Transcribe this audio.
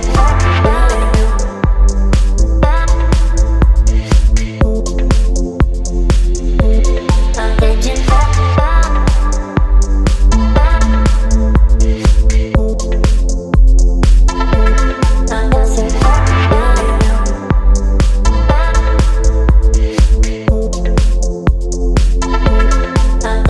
(no speech)